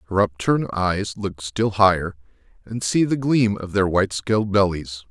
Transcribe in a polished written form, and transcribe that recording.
Her upturned eyes looked still higher, and see the gleam of their white-scaled bellies.